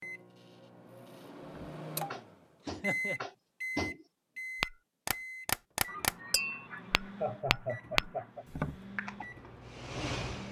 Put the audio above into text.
(no speech)